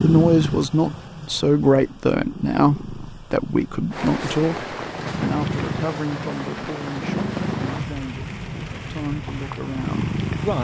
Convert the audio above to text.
The noise was not so great though, now that we could not talk, and after recovering from the falling shock, it was time to look around.